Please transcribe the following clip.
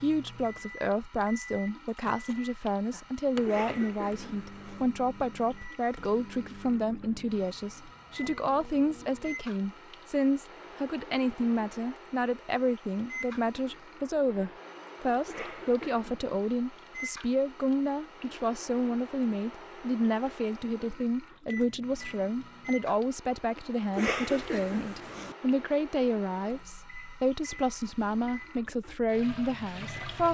Huge blocks of earth-brown stone were cast into the furnace until they were in a white heat, when drop by drop red gold trickled from them into the ashes. She took all things as they came, since how could anything matter now that everything that mattered was over? First Loki offered to Odin the spear Gungnir, which was so wonderfully made that it never failed to hit the thing at which it was thrown, and it always sped back to the hand which had thrown it. When the great day arrives, Lotus Blossom's mamma makes her throne in the house.